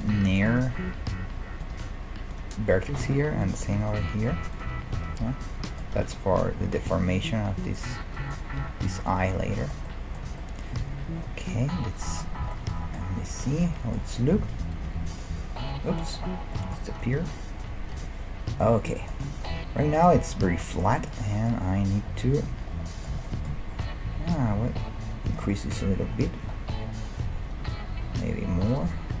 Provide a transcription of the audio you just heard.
near vertex here and the same over here. Yeah? That's for the deformation of this eye later. Okay, let me see how it's look. Oops, disappear. Okay, right now it's very flat, and I need to increase this a little bit, maybe more.